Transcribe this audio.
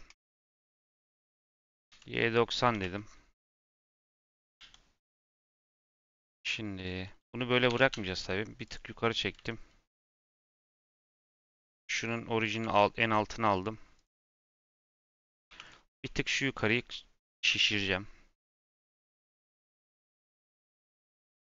Y90 dedim. Şimdi bunu böyle bırakmayacağız tabii. Bir tık yukarı çektim. Şunun orijinin en altını aldım. Bir tık şu yukarıyı şişireceğim.